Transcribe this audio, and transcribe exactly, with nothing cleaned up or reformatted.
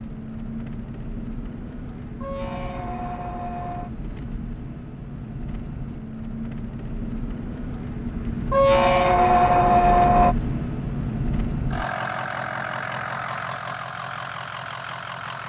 (no speech)